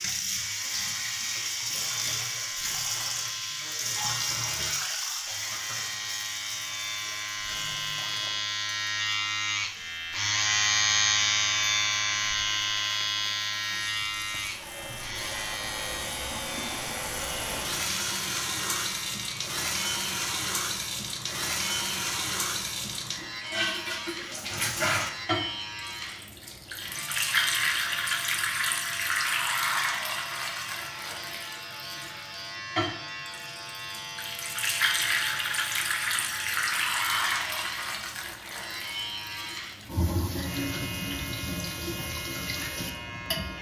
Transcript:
(no speech)